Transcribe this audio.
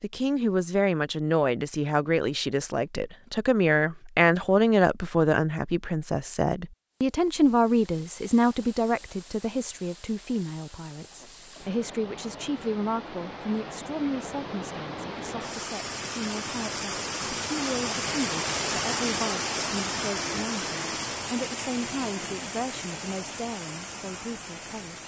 The king, who was very much annoyed to see how greatly she disliked it, took a mirror, and holding it up before the unhappy princess, said, "The attention of our readers is now to be directed to the history of 2 female pirates, a history which is chiefly remarkable from the extraordinary circumstance of the softer sex female character peculiarly secluded to every vice in the disgraced Mountain, and at the same time to the exertion of the most daring, though brutal, courage.